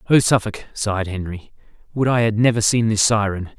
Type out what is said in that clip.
"Oh, Suffolk," sighed Henry, "would I had never seen this siren!